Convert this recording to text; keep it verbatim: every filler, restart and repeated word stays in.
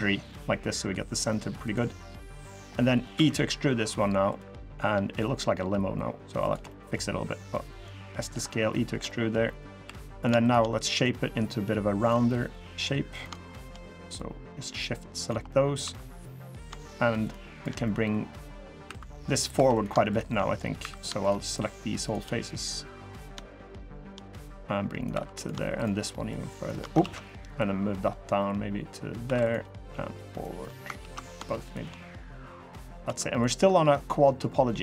like this, so we get the center pretty good. And then E to extrude this one now, and it looks like a limo now, so I'll have to fix it a little bit. But S to scale, E to extrude there. And then now let's shape it into a bit of a rounder shape. So just shift select those, and we can bring this forward quite a bit now, I think. So I'll select these whole faces and bring that to there, and this one even further. Oop, and then move that down maybe to there and forward, both maybe. That's it. And we're still on a quad topology.